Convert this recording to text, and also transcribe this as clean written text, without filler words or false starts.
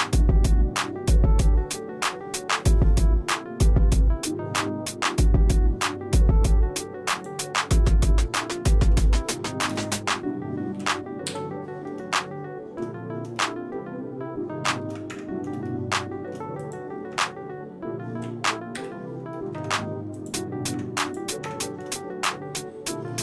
(no speech)